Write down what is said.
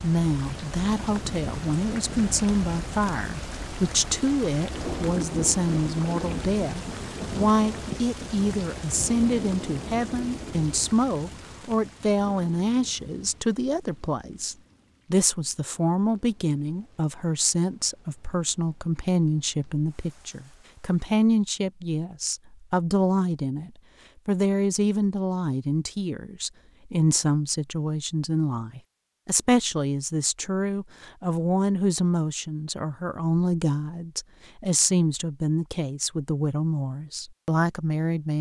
Now, that hotel, when it was consumed by fire, which to it was the same as mortal death, why, it either ascended into heaven in smoke or it fell in ashes to the other place. This was the formal beginning of her sense of personal companionship in the picture. Companionship, yes, of delight in it, for there is even delight in tears in some situations in life. Especially is this true of one whose emotions are her only guides, as seems to have been the case with the widow Morris. Like a married man